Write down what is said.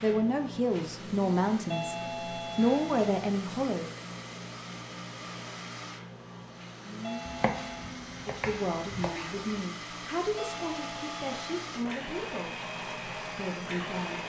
There were no hills nor mountains, nor were there any hollows. It's the world of Moses' Mead. How do the squatters keep their sheep from other people? Ferguson frowned.